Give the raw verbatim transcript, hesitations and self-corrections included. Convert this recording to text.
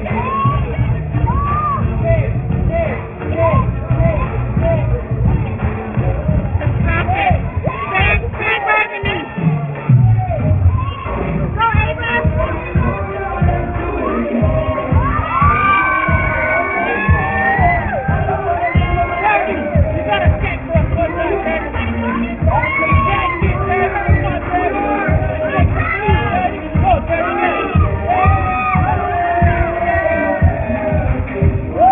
(no speech)